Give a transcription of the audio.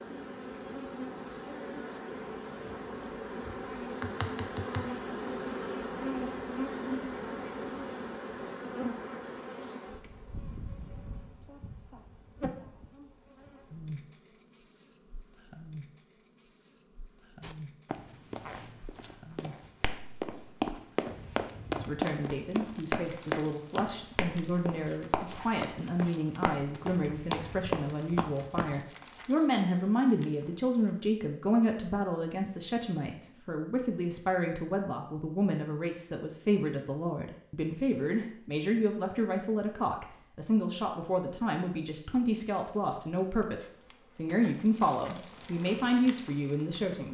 returned David, whose face was a little flushed, and whose ordinarily quiet and unmeaning eyes glimmered with an expression of unusual fire. "Your men have reminded me of the children of Jacob going out to battle against the Shechemites, for wickedly aspiring to wedlock with a woman of a race that was favoured of the Lord." "Been favoured? Major, you have left your rifle at a cock. A single shot before the time would be just 20 scalps lost to no purpose. Singer, you can follow. We may find use for you in the shouting."